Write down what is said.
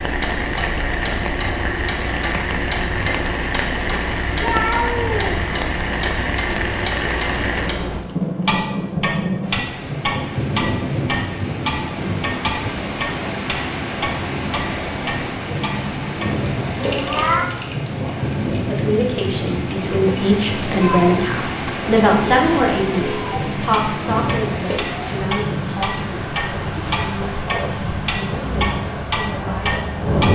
The communication between the beach and Granite House. In about 7 or 8 minutes, talks stopped in a glade surrounded with tall trees. A few Indians followed, and one woman, who had arrived at the